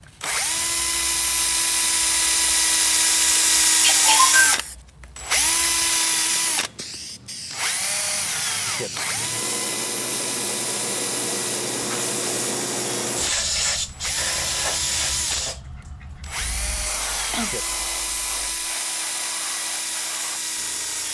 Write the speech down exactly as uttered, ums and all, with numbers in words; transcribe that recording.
Skip.